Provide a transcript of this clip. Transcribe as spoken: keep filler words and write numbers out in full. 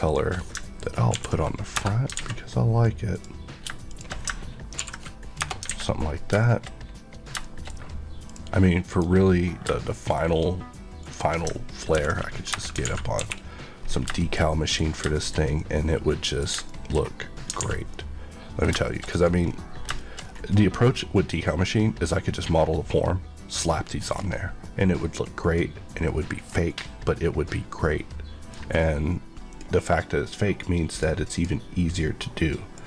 color that I'll put on the front because I like it. Something like that. I mean, for really the, the final, final flare, I could just get up on some decal machine for this thing and it would just look great. Let me tell you, because I mean, the approach with decal machine is I could just model the form, slap these on there, and it would look great, and it would be fake, but it would be great. And the fact that it's fake means that it's even easier to do.